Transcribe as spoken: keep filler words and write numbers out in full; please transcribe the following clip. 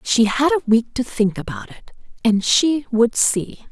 She had a week to think about it, and she would see.